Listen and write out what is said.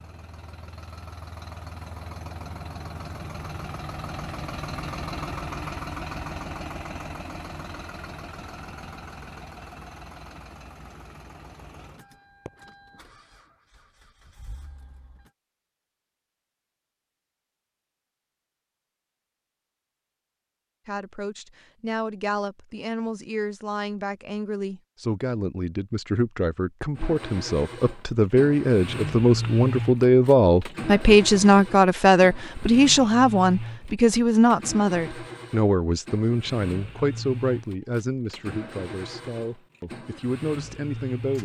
Had approached. Now at a gallop, the animal's ears lying back angrily. So gallantly did Mr. Hoopdriver comport himself up to the very edge of the most wonderful day of all. My page has not got a feather, but he shall have one, because he was not smothered. Nowhere was the moon shining quite so brightly as in Mr. Hoopdriver's skull. If you had noticed anything about it,